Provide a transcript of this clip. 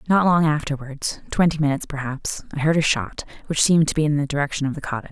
Not long afterwards, 20 minutes perhaps, I heard a shot, which seemed to be in the direction of the cottage.